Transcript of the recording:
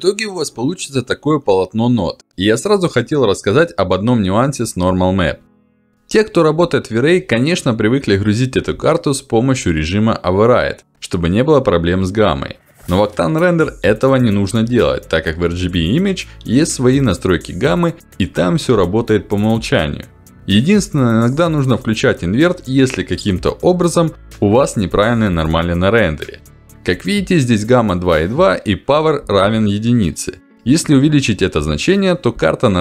итоге у вас получится такое полотно нот. И я сразу хотел рассказать об одном нюансе с Normal Map. Те, кто работает в V-Ray, конечно, привыкли грузить эту карту с помощью режима Override, чтобы не было проблем с гаммой. Но в Octane Render этого не нужно делать, так как в RGB Image есть свои настройки гаммы, и там все работает по умолчанию. Единственное, иногда нужно включать инверт, если каким-то образом у вас неправильные нормали на рендере. Как видите, здесь гамма 2,2 и Power равен единице. Если увеличить это значение, то карта